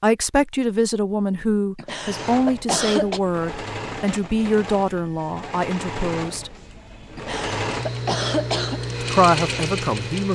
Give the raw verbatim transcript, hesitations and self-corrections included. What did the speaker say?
I expect you to visit a woman who has only to say the word and to be your daughter-in-law, I interposed. Cry hath ever come, he